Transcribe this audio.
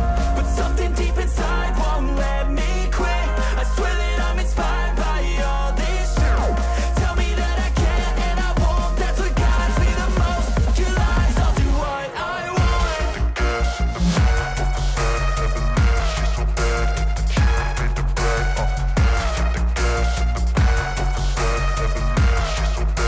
but something deep inside won't let me quit. I swear that I'm inspired by all this shit. Tell me that I can't and I won't, that's what guides me the most. Your lies, I'll do what I want.